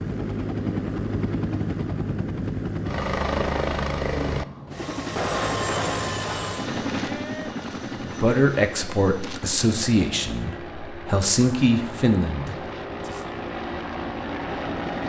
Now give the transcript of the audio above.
Butter Export Association, Helsinki, Finland.